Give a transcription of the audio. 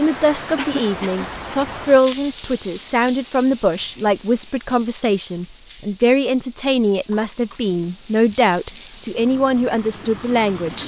In the dusk of the evening, soft thrills and twitters sounded from the bush like whispered conversation, and very entertaining it must have been, no doubt, to any one who understood the language.